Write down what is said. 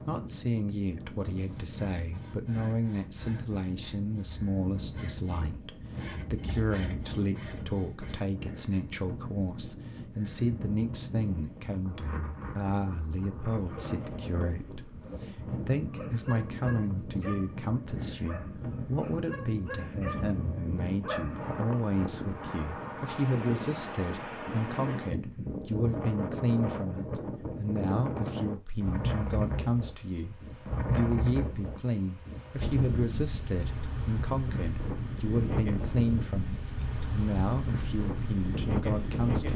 Not seeing yet what he had to say, but knowing that scintillation the smallest is light, the curate let the talk take its natural course, and said the next thing that came to him. "Ah, Leopold," said the curate, "think if my coming to you comforts you, what would it be to have him who made you always with you? If you had resisted and conquered, you would have been clean from it, and now if you repent and God comes to you, you will yet be clean. If you had resisted and conquered, you would have been clean from it, and now if you repent and God comes to